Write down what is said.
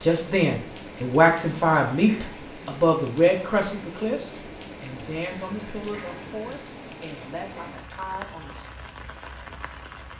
Just then, a waxen fire leaped above the red crest of the cliffs and danced on the pillars of the forest and led like a tide on the sea.